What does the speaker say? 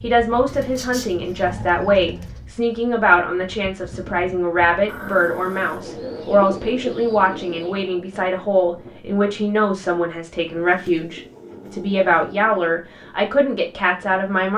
He does most of his hunting in just that way, sneaking about on the chance of surprising a rabbit, bird, or mouse, or else patiently watching and waiting beside a hole in which he knows someone has taken refuge. To be about Yowler, I couldn't get cats out of my mind.